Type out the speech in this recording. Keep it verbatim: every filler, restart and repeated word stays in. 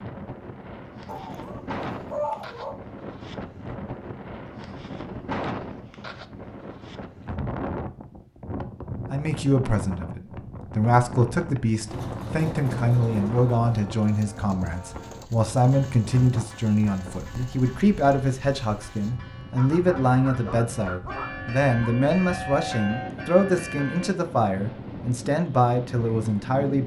I make you a present of it. The rascal took the beast, thanked him kindly, and rode on to join his comrades, while Simon continued his journey on foot. He would creep out of his hedgehog skin and leave it lying at the bedside. Then the men must rush in, throw the skin into the fire, and stand by till it was entirely